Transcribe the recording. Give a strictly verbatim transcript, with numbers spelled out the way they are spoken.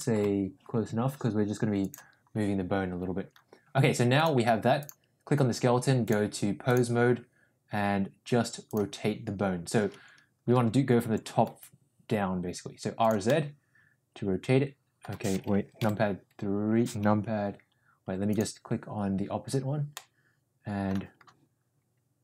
say close enough because we're just going to be moving the bone a little bit. Okay, so now we have that. Click on the skeleton, go to pose mode, and just rotate the bone. So we want to do, go from the top down basically. So R Z to rotate it. Okay, wait, numpad three, numpad. Wait, let me just click on the opposite one and